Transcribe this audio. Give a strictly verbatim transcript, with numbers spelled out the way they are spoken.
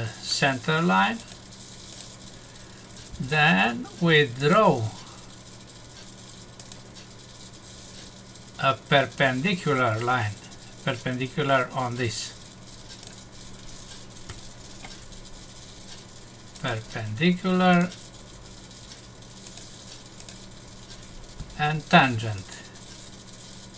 center line. Then we draw a perpendicular line, perpendicular on this. Perpendicular and tangent.